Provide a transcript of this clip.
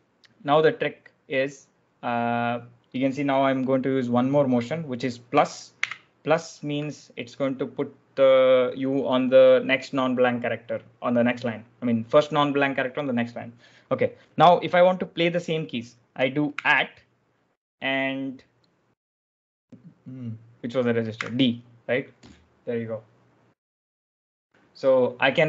Now the trick is, you can see now I'm going to use one more motion, which is plus. Plus means it's going to put the U on the next non-blank character on the next line. I mean, first non-blank character on the next line. OK, now if I want to play the same keys, I do at and which was the register D, right? There you go. So I can